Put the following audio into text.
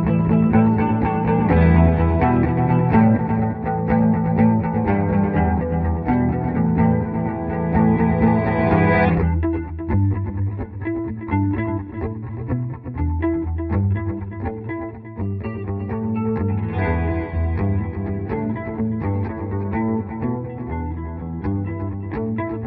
(no speech)